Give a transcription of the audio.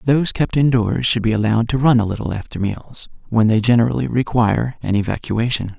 Those kept indoors should be allowed to run a little after meals, when they generally require an evacuation.